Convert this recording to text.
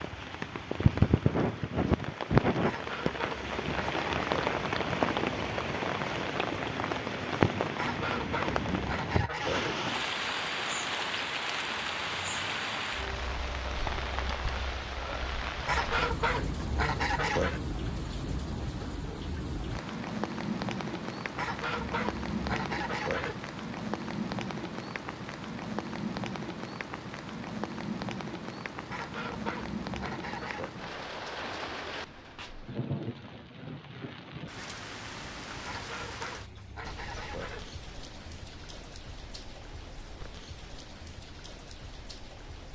(no speech)